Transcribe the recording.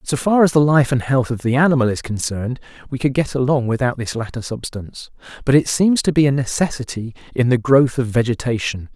So far as the life and health of the animal is concerned, we could get along without this latter substance, but it seems to be a necessity in the growth of vegetation,